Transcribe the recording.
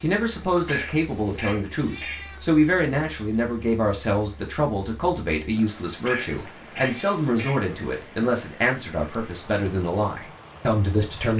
He never supposed us capable of telling the truth, so we very naturally never gave ourselves the trouble to cultivate a useless virtue, and seldom resorted to it unless it answered our purpose better than the lie. Come to this determination